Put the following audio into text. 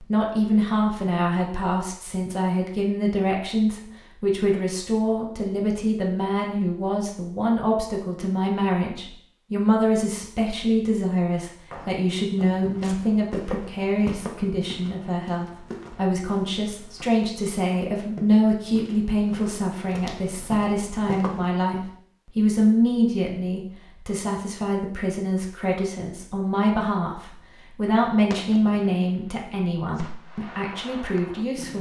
Not even half an hour had passed since I had given the directions which would restore to liberty the man who was the one obstacle to my marriage. Your mother is especially desirous that you should know nothing of the precarious condition of her health. I was conscious, strange to say, of no acutely painful suffering at this saddest time of my life. He was immediately to satisfy the prisoner's creditors on my behalf, without mentioning my name to anyone. It actually proved useful.